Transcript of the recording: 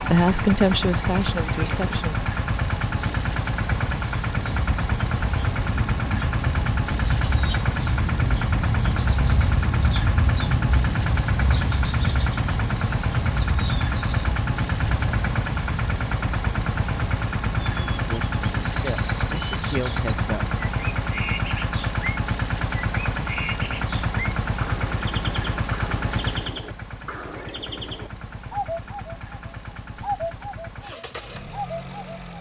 The half-contemptuous fashion of its reception.